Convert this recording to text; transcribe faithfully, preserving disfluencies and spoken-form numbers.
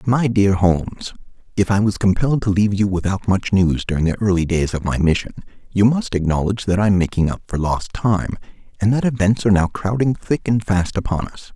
My dear Holmes, if I was compelled to leave you without much news during the early days of my mission, you must acknowledge that I'm making up for lost time, and that events are now crowding thick and fast upon us.